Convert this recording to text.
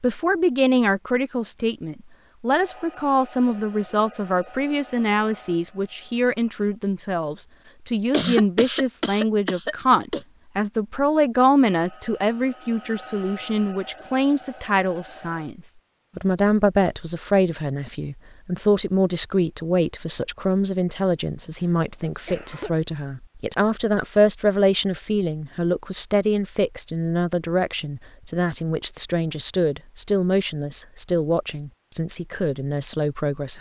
Before beginning our critical statement, let us recall some of the results of our previous analyses which here intrude themselves, to use the ambitious language of Kant, as the prolegomena to every future solution which claims the title of science. But Madame Babette was afraid of her nephew, and thought it more discreet to wait for such crumbs of intelligence as he might think fit to throw to her. Yet after that first revelation of feeling, her look was steady and fixed in another direction to that in which the stranger stood, still motionless, still watching, since he could, in their slow progress